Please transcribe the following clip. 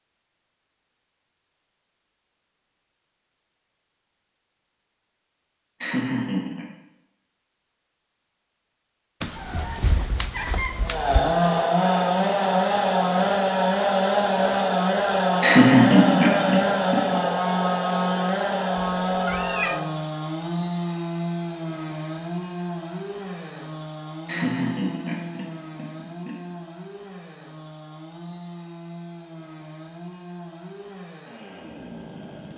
(no speech)